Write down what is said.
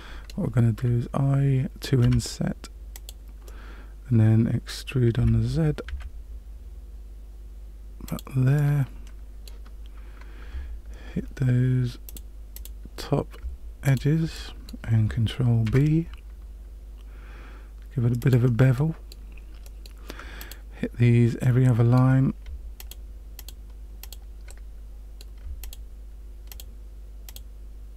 what we're going to do is I to inset and then extrude on the Z about there, hit those top edges and Control B, give it a bit of a bevel, hit these every other line,